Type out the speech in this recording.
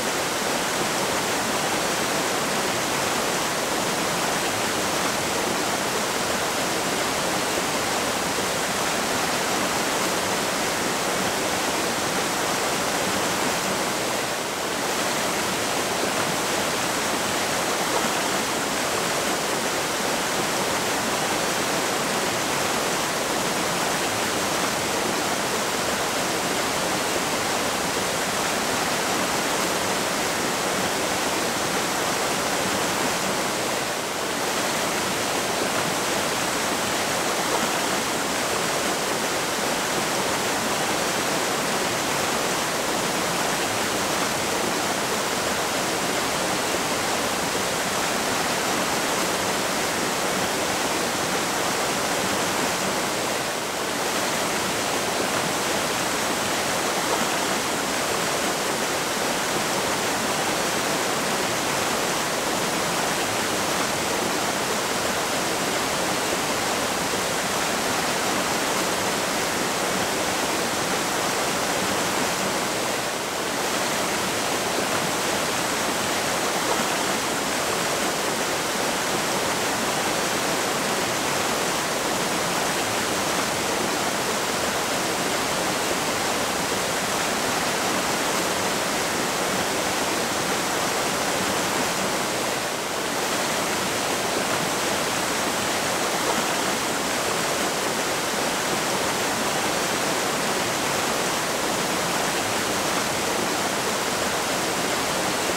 (no speech)